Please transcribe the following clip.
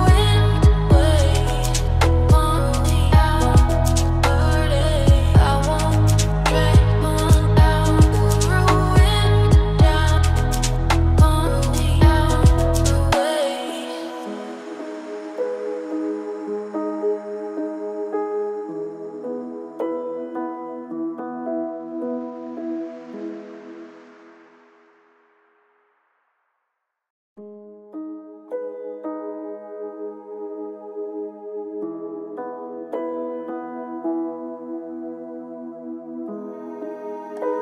(no speech)